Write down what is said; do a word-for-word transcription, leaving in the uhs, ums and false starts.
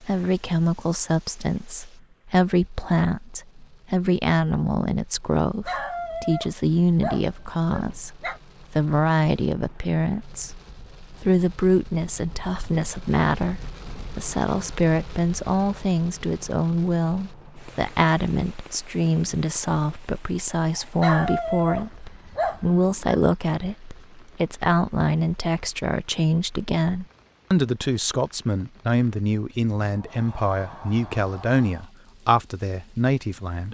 Every chemical substance, every plant, every animal in its growth teaches the unity of cause, the variety of appearance. Through the bruteness and toughness of matter, the subtle spirit bends all things to its own will. The adamant streams into soft but precise form before it, and whilst I look at it, its outline and texture are changed again. Under the two Scotsmen named the new inland empire New Caledonia after their native land,